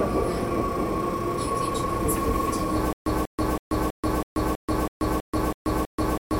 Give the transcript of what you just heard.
(no speech)